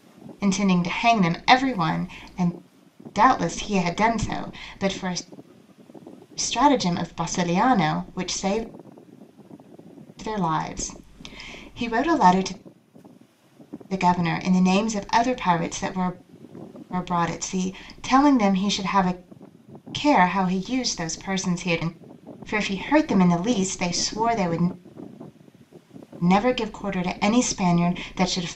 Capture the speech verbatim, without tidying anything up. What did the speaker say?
intending to hang them every one, and doubtless he had done so, but for a stratagem of Basiliano, which saved their lives. He wrote a letter to the governor in the names of other pirates that were abroad at sea, telling them he should have a care how he used those persons he had, for if he hurt them in the least, they swore they would never give quarter to any Spaniard that should